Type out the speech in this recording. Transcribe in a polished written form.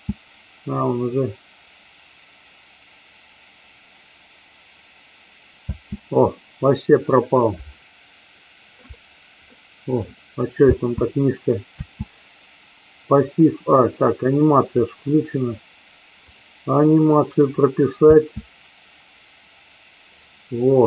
Vamos ver. О, вообще пропал. О, а что это он так низко? Пассив. А, так, анимация включена. Анимацию прописать. Вот.